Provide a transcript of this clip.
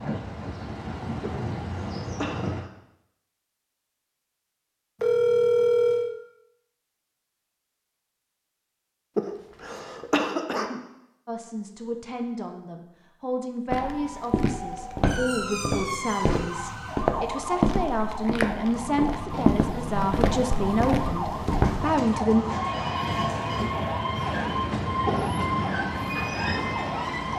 Persons to attend on them, holding various offices, all with good salaries. It was Saturday afternoon, and the St. Fidelis Bazaar had just been opened. Bowing to the